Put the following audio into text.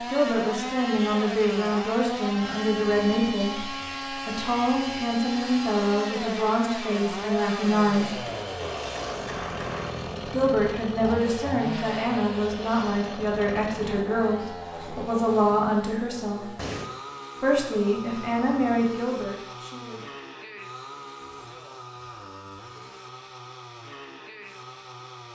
Gilbert was standing on the big door stone under the red maple, a tall, handsome young fellow with a bronzed face and laughing eyes. Gilbert had never discerned that Anna was not like the other Exeter girls, but was a law unto herself. Firstly, if Anna married Gilbert, she would...